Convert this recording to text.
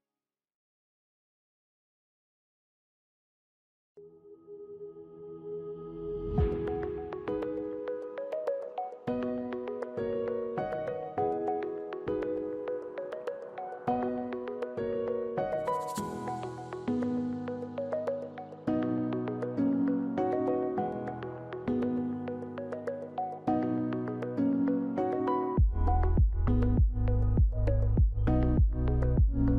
(no speech)